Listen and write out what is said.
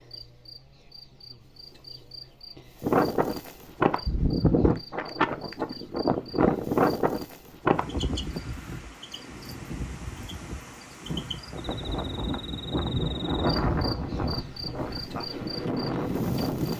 (no speech)